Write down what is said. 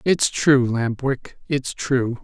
It's true, Lampwick, it's true.